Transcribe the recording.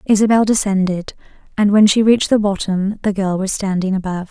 Isabel descended, and when she reached the bottom, the girl was standing above.